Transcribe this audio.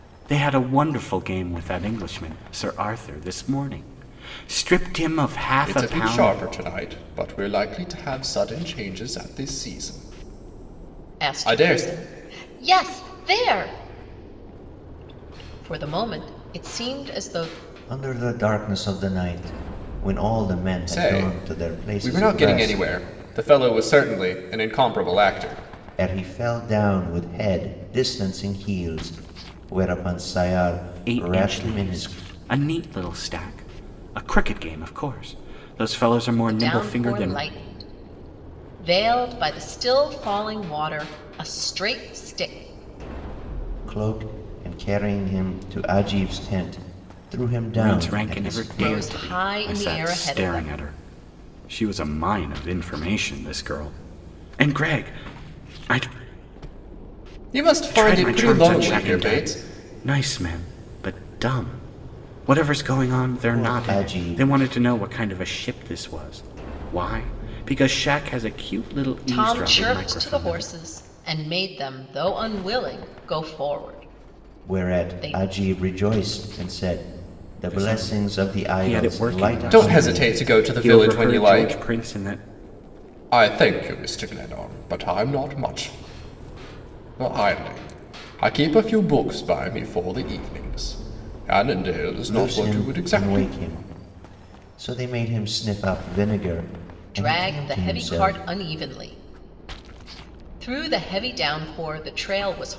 They had a wonderful game with that Englishman, Sir Arthur, this morning. Stripped him of half a pound... It's a bit sharper tonight, but we're likely to have sudden changes at this season. I dare say. Yes, there! For the moment, it seemed as though... Under the darkness of the night, when all the men had gone to their places... We were not getting anywhere. The fellow was certainly an incomparable actor. And he fell down with head distancing heels, whereupon Sayar wrapped him in his... A neat little stack. A cricket game, of course. Those fellows are more nimble-fingered than... lightened. Veiled by the still falling water, a straight stick. Cloaked and carrying him to Ajiv's tent, threw him down. Rance Rankin never dared to high in the air ahead staring at her. She was a mine of information, this girl. And Greg, You must find it pretty lonely here, Bates. Nice men, but dumb. Whatever's going on, they're not in. They wanted to know what kind of a ship this was. Why? Because Shaq has a cute little eavesdropping microphone. Tom chirped to the horses and made them, though unwilling, go forward. Whereat Ajiv rejoiced and said, "The blessings of the idols light us." Don't hesitate to go to the village when you like. Prince in that... I thank you, Mr. Glenarm, but I'm not much for idling. I keep a few books by me for the evenings. Annandale is not what you would exactly wake him. So they made him sniff up vinegar, dragged the heavy cart unevenly. Through the heavy downpour, the trail was